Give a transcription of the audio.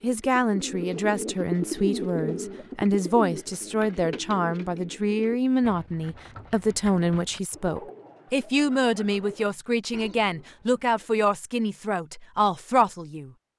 His gallantry addressed her in sweet words, and his voice destroyed their charm by the dreary monotony of the tone in which he spoke. "If you murder me with your screeching again, look out for your skinny throat. I'll throttle you."